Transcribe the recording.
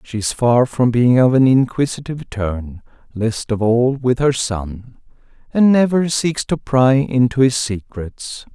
She's far from being of an inquisitive turn, least of all with her son, and never seeks to pry into his secrets.